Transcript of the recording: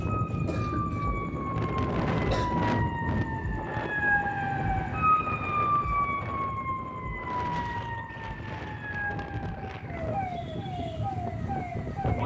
(no speech)